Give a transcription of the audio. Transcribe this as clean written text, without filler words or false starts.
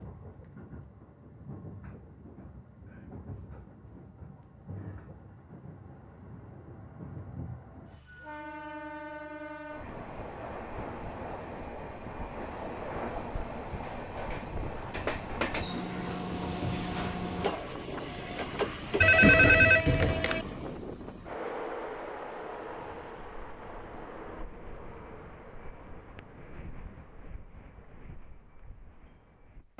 (no speech)